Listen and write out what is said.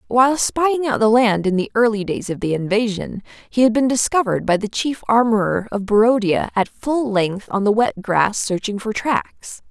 While spying out the land in the early days of the invasion, he had been discovered by the chief armorer of Barodia at full length on the wet grass searching for tracks.